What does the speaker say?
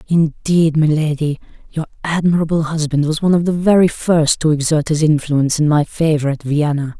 Indeed, milady, your admirable husband was one of the very first to exert his influence in my favour at Vienna.